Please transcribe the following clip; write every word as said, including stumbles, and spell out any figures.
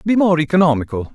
Be more economical.